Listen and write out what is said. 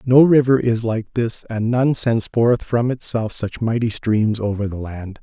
No river is like this, and none sends forth from itself such mighty streams over the land.